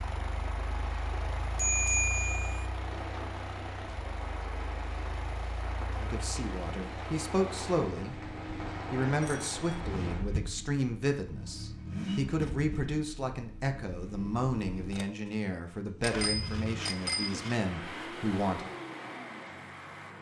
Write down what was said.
Of seawater. He spoke slowly. He remembered swiftly and with extreme vividness. He could have reproduced like an echo the moaning of the engineer for the better information of these men who wanted